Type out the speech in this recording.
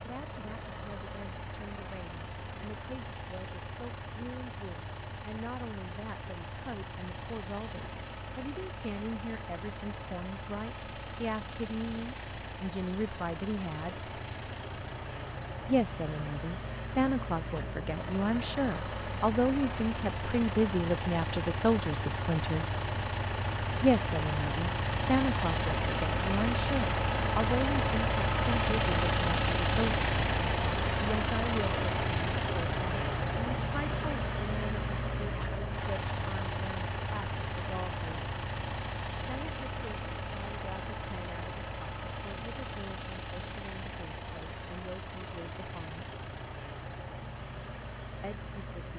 That is how the ant turned away, and the crazy thread is soaked through and through. And not only that, but his coat and the poor velvet. "Have you been standing here ever since corn was ripe?" he asked pityingly, and Jimmy replied that he had. "Yes," said her mother, "Santa Claus won't forget you, I'm sure, although he's been kept pretty busy looking after the soldiers this winter." "Yes," said her mother, "Santa Claus won't forget you, I'm sure, although he's been kept pretty busy looking after the soldiers this winter." "Yes, I will," said Jimmy, scornfully, and he tried hard to bring one of his stiff, outstretched arms around to clasp the doll head. Santa took his stylographic pen out of his pocket, went with his lantern close to one of the fence posts, and wrote these words upon it: "Et Secrecy.